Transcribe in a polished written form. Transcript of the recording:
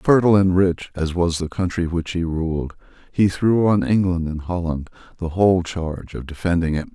Fertile and rich as was the country which he ruled, he threw on England and Holland the whole charge of defending it.